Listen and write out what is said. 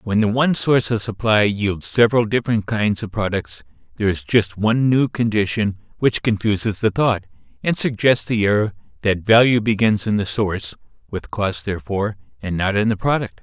When the one source of supply yields several different kinds of products, there is just one new condition which confuses the thought and suggests the error that value begins in the source, with cost therefore, and not in the product.